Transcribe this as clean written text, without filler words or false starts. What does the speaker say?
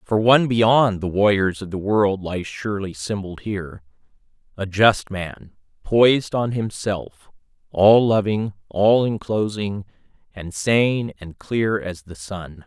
For one beyond the warriors of the world lies surely symboled here, a just man, poised on himself, all-loving, all-enclosing, and sane and clear as the sun.